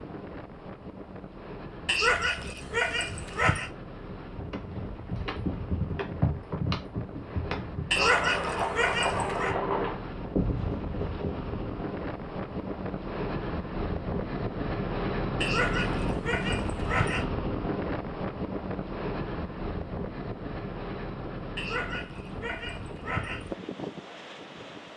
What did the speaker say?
(no speech)